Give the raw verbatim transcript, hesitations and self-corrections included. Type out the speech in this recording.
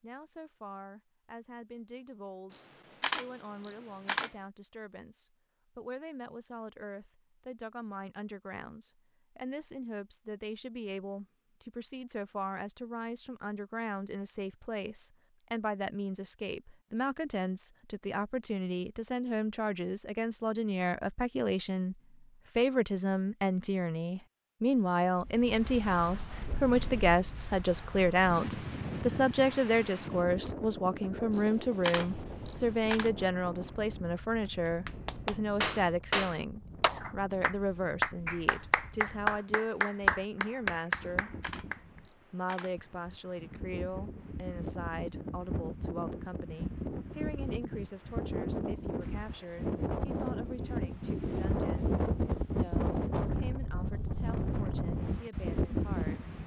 Now so far as had been digged of old, they went onward along it without disturbance, but where they met with solid earth they dug a mine underground, and this in hopes that they should be able to proceed so far as to rise from underground in a safe place, and by that means escape. The malcontents took the opportunity to send home charges against Laudonnière of peculation, favoritism, and tyranny. Meanwhile, in the empty house, from which the guests had just cleared out, the subject of their discourse was walking from room to room, surveying the general displacement of furniture, with no ecstatic feeling. Rather the reverse, indeed. "'Tis how I do it when they bain't here, master," mildly expostulated Creedle, in an aside, audible to all the company. Fearing an increase of tortures if he were captured, he thought of returning to his dungeon. No, Lord Haymon offered to tell the fortune if he abandoned cards.